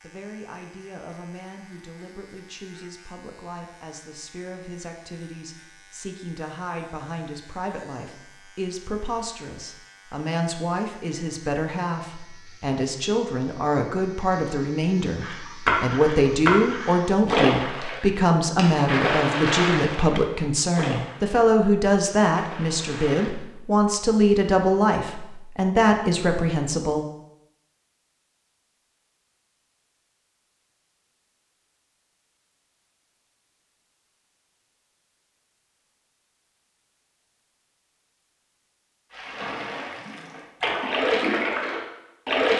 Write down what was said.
The very idea of a man who deliberately chooses public life as the sphere of his activities, seeking to hide behind his private life, is preposterous. A man's wife is his better half, and his children are a good part of the remainder, and what they do or don't do becomes a matter of legitimate public concern. The fellow who does that, Mr. Bibb, wants to lead a double life, and that is reprehensible.